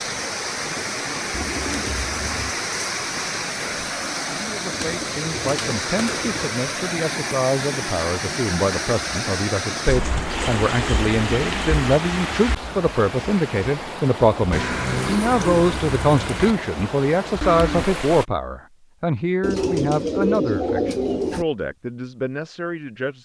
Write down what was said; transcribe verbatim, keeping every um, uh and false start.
Seems like content to submit to the exercise of the powers assumed by the President of the United States, and were actively engaged in levying troops for the purpose indicated in the proclamation. He now goes to the Constitution for the exercise of his war power. And here we have another fiction. Control deck that it has been necessary to judge